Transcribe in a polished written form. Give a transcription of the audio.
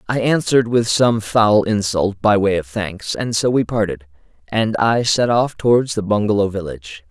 I answered with some foul insult by way of thanks, and so we parted, and I set off towards the bungalow village.